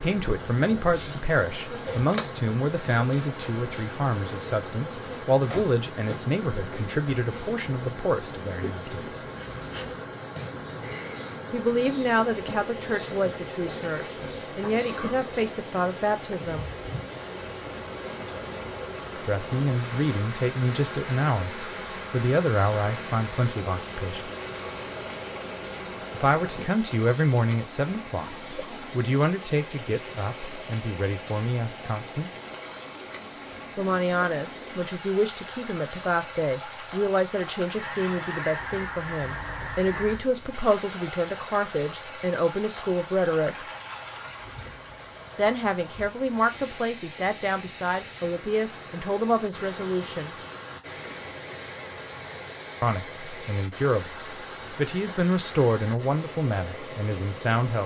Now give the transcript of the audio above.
came to it from many parts of the parish, amongst whom were the families of 2 or 3 farmers of substance, while the village and its neighbourhood contributed a portion of the poorest of their inhabitants. He believed now that the Catholic Church was the true Church, and yet he could not face the thought of baptism. Dressing and reading take me just an hour. For the other hour I find plenty of occupation. If I were to come to you every morning at 7 o'clock, would you undertake to get up and be ready for me? Asked Constance. Romanianus, much as he wished to keep him at Tagaste, realized that a change of scene would be the best thing for him, and agreed to his proposal to return to Carthage and open a school of rhetoric. Then, having carefully marked the place, he sat down beside Alypius and told him of his resolution. Chronic and incurable, but he has been restored in a wonderful manner and is in sound health.